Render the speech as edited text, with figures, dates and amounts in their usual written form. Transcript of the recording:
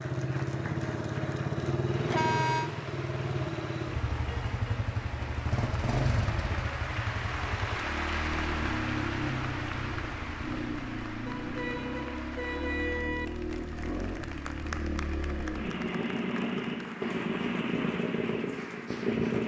(no speech)